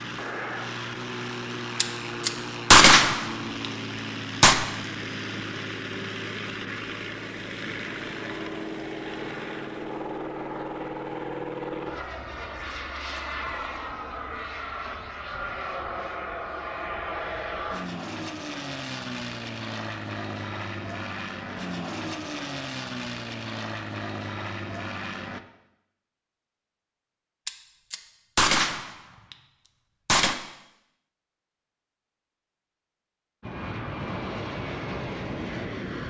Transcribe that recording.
(no speech)